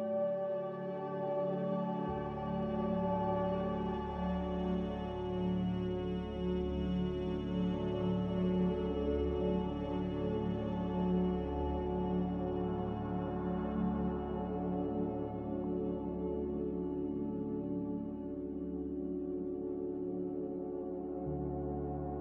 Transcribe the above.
(no speech)